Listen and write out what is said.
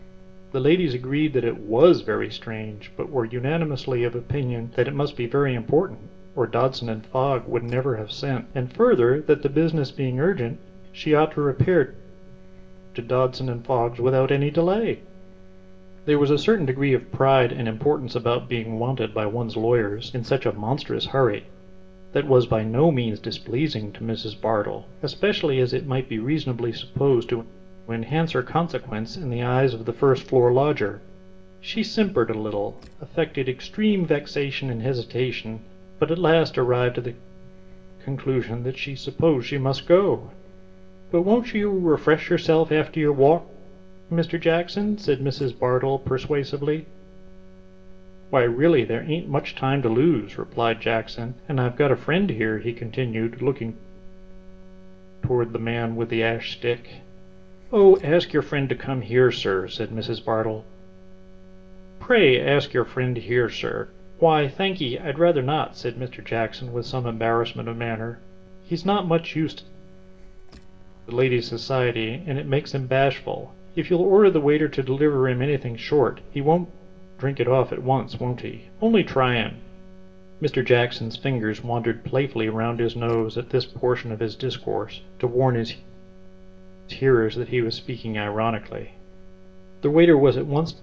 The ladies agreed that it was very strange, but were unanimously of opinion that it must be very important, or Dodson and Fogg would never have sent, and further, that the business being urgent, she ought to repair to Dodson and Fogg's without any delay. There was a certain degree of pride and importance about being wanted by one's lawyers in such a monstrous hurry, that was by no means displeasing to Mrs. Bartle, especially as it might be reasonably supposed to enhance her consequence in the eyes of the first-floor lodger. She simpered a little, affected extreme vexation and hesitation, but at last arrived at the conclusion that she supposed she must go. "But won't you refresh yourself after your walk, Mr. Jackson?" said Mrs. Bartle persuasively. "Why, really, there ain't much time to lose," replied Jackson, "and I've got a friend here," he continued, looking toward the man with the ash stick. "Oh, ask your friend to come here, sir," said Mrs. Bartle. "Pray ask your friend here, sir." "Why, thank ye, I'd rather not," said Mr. Jackson with some embarrassment of manner. "He's not much used to ladies' society, and it makes him bashful. If you'll order the waiter to deliver him anything short, he won't drink it off at once, won't he? Only try him." Mr. Jackson's fingers wandered playfully round his nose at this portion of his discourse, to warn his hearers that he was speaking ironically. The waiter was at once